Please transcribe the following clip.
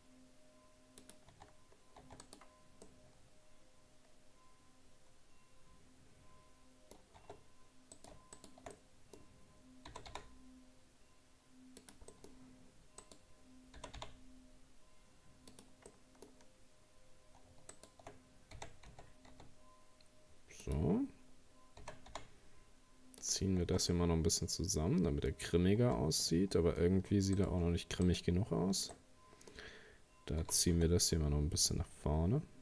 So. Ziehen wir das hier mal noch ein bisschen zusammen, damit er grimmiger aussieht. Aber irgendwie sieht er auch noch nicht grimmig genug aus. Da ziehen wir das hier mal noch ein bisschen nach vorne.